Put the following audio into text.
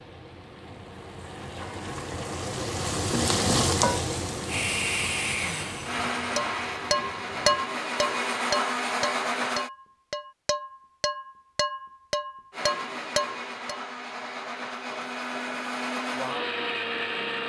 (no speech)